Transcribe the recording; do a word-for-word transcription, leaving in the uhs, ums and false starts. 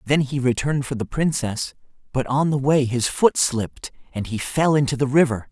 Then he returned for the princess, but on the way his foot slipped, and he fell into the river.